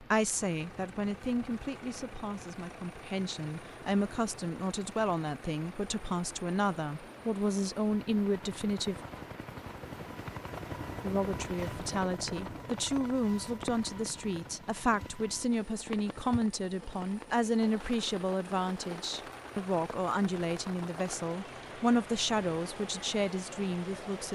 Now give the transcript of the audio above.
I say that when a thing completely surpasses my comprehension, I am accustomed not to dwell on that thing, but to pass to another. What was his own inward definitive derogatory of fatality? The 2 rooms looked onto the street, a fact which Signor Pastrini commented upon as an inappreciable advantage. The rock or undulating in the vessel, one of the shadows which had shared his dream with looks